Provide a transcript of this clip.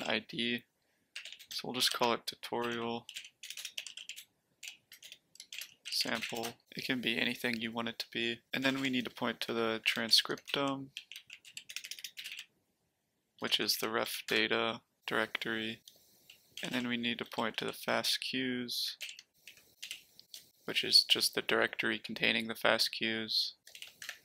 ID. So we'll just call it tutorial sample. It can be anything you want it to be. And then we need to point to the transcriptome, which is the ref data directory. And then we need to point to the FASTQs, which is just the directory containing the FASTQs.